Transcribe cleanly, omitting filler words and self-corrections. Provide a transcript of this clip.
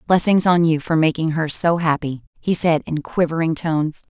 "Blessings on you for making her so happy," he said in quivering tones.